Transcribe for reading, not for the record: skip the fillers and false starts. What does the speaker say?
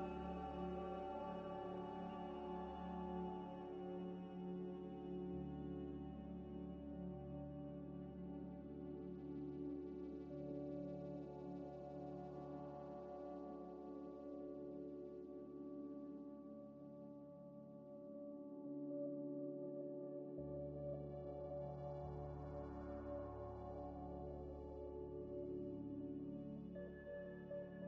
(no speech)